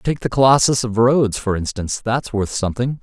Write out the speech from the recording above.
Take the Colossus of Rhodes, for instance. That's worth something.